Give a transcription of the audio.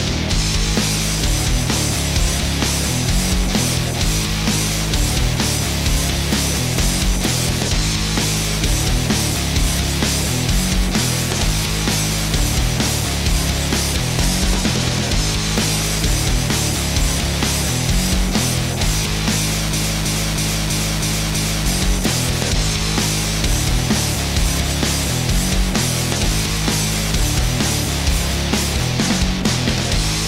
(no speech)